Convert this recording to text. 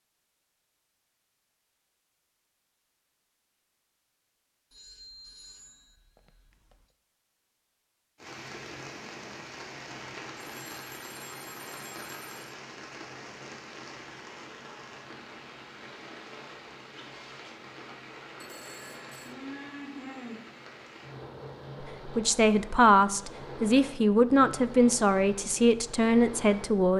which they had passed, as if he would not have been sorry to see it turn its head toward